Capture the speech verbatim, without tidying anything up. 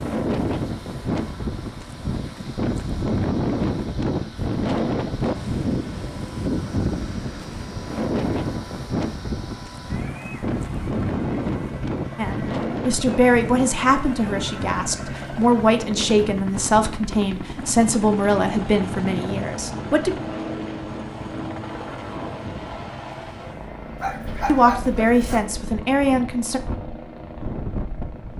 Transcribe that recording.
Mister Barry, what has happened to her? She gasped, more white and shaken than the self-contained, sensible Marilla had been for many years. What did... He walked the Barry fence with an airy unconcern...